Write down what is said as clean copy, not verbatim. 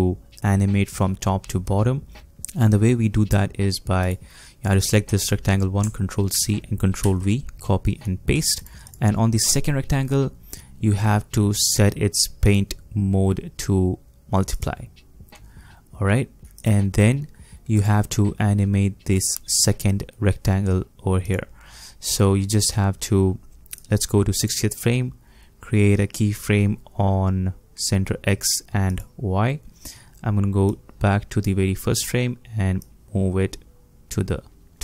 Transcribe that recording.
animate from top to bottom. And the way we do that is by to select this rectangle 1, Control C and Control V, copy and paste. And on the second rectangle, you have to set its paint mode to multiply. Alright, and then you have to animate this second rectangle over here. So you just have to, let's go to 60th frame, create a keyframe on center X and Y. I'm going to go back to the very first frame and move it to the